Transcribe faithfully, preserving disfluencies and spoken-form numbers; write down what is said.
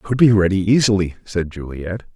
would be ready easily, said Juliet.